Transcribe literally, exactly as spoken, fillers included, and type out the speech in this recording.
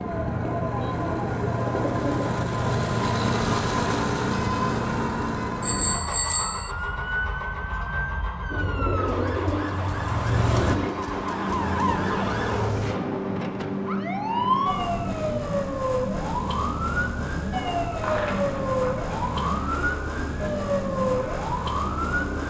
(no speech)